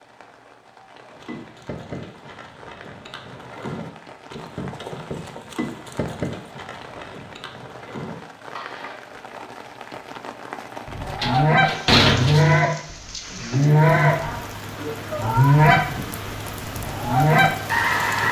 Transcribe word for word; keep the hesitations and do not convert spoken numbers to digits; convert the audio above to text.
Yeah.